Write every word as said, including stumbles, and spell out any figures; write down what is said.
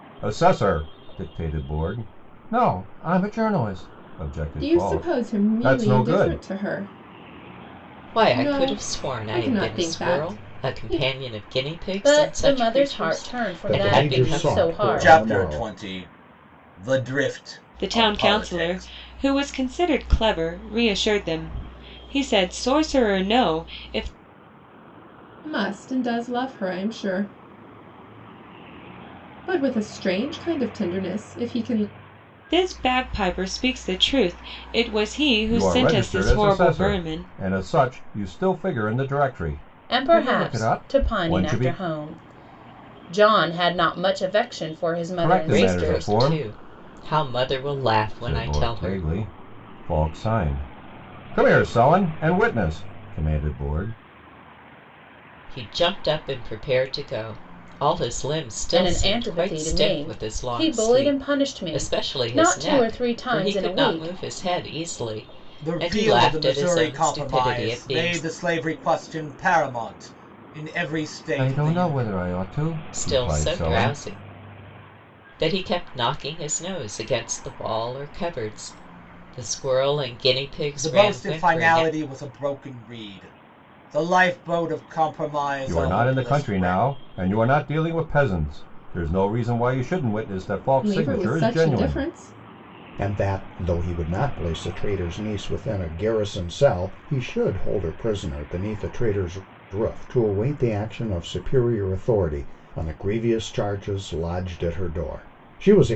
Assessor, dictated Borg. No, I'm a journalist, objected Paul. Do you Paul. suppose him really That's no indifferent good. to her? Why, I no, could have sworn I, I had been a squirrel, that. a companion of guinea pigs, but and such the mother's creatures. heart turned from that became so hard. Chapter twenty. The Drift. The town councillor, who was considered clever, reassured them. He said, sorcerer or no, if... Must and does love her, I am sure. But with a strange kind of tenderness, if he can... This bagpiper speaks the truth. It was he who sent us this horrible vermin. And as such, you still figure in the directory. And perhaps to pining after be... home. John had not much affection for his mother and sisters, too. How mother will laugh when I tell her. Vaguely. Falk signed. Come here, Sullen, and witness, commanded Borg. He jumped up and prepared to go. All his limbs still seemed quite stiff with his long sleep. He bullied and punished me, especially his not neck, two or three times in a week. He could not move his head easily, the and he laughed of the Missouri at his own stupidity at being... made the slavery question paramount in every state. I don't know whether I ought to. Still so Sullen. drowsy that he kept knocking his nose against the wall or cupboards. The squirrel and guinea pigs the ran boasted finality was a broken reed. The lifeboat of compromise. You are not in the country way. now, and you are not dealing with peasants. There's no reason why you shouldn't witness that Falk's signature is genuine. And that, though he would not place the traitor's niece within a garrison cell, he should hold her prisoner beneath the traitor's roof to await the action of superior authority on the grievous charges lodged at her door. She was